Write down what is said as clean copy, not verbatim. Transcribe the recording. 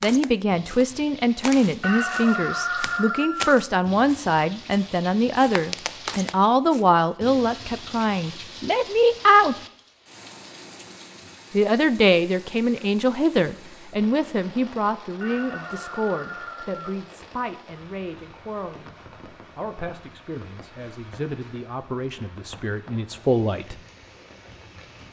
Then he began twisting and turning it in his fingers, looking first on one side and then on the other, and all the while Ill Luck kept crying, "Let me out!" The other day there came an angel hither, and with him he brought the ring of discord, that breeds spite and rage and quarreling. Our past experience has exhibited the operation of this spirit in its full light.